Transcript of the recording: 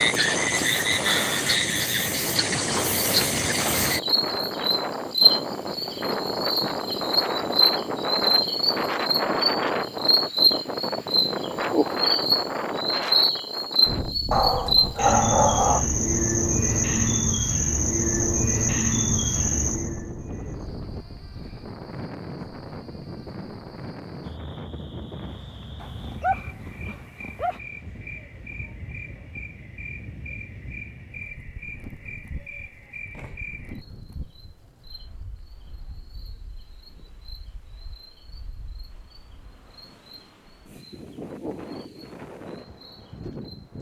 (no speech)